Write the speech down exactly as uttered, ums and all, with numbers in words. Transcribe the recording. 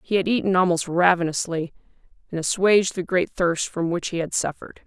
He had eaten almost ravenously, and assuaged the great thirst from which he had suffered.